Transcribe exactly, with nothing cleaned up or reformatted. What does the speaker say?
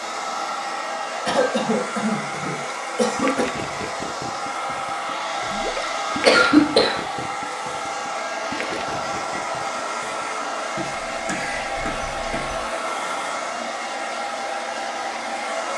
(no speech)